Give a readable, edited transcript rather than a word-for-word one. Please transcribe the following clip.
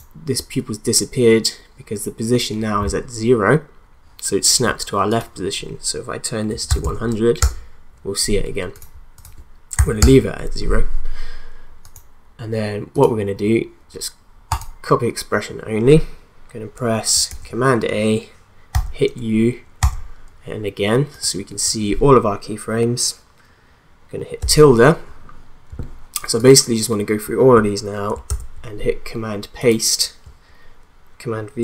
this pupil's disappeared because the position now is at 0, so it's snapped to our left position. So if I turn this to 100, we'll see it again. I'm going to leave it at 0, and then what we're going to do, just copy expression only. I'm going to press Command A, hit U, and again, so we can see all of our keyframes. I'm going to hit tilde. So basically, you just want to go through all of these now and hit Command Paste, Command V.